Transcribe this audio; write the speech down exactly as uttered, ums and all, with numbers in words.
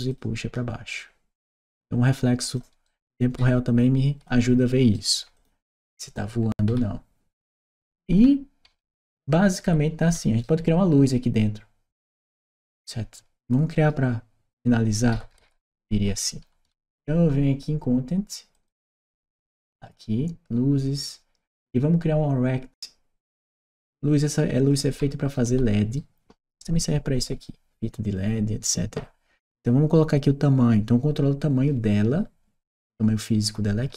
e puxa para baixo. Então o reflexo em tempo real também me ajuda a ver isso, se está voando ou não. E basicamente está assim, a gente pode criar uma luz aqui dentro, certo? Vamos criar para finalizar, diria assim. Então eu venho aqui em Content, aqui, luzes, e vamos criar um Rect. Luz, essa é luz é feita para fazer L E D, também serve para isso aqui, fita de L E D, etcétera. Então vamos colocar aqui o tamanho, então eu controlo o tamanho dela, o tamanho físico dela aqui.